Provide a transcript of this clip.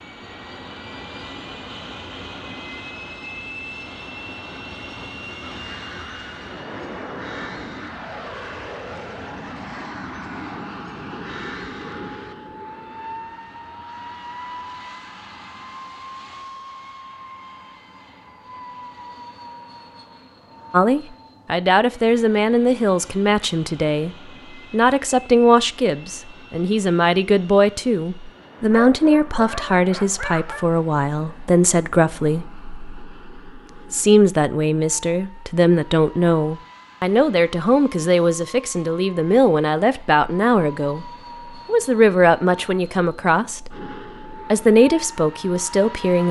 Molly, I doubt if there's a man in the hills can match him today. Not excepting Wash Gibbs, and he's a mighty good boy, too. The mountaineer puffed hard at his pipe for a while, then said gruffly, "Seems that way, mister, to them that don't know. I know they're to home 'cause they was a-fixin' to leave the mill when I left 'bout an hour ago. Was the river up much when you come across?" As the native spoke, he was still peering